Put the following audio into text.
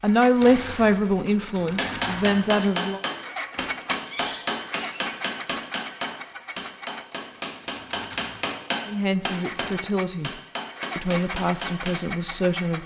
a no less favorable influence than that of enhances its fertility between the past and present was certain of